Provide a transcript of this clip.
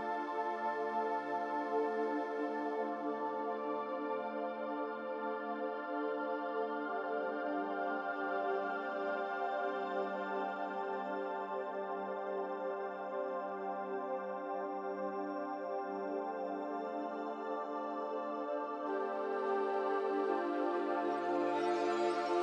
(no speech)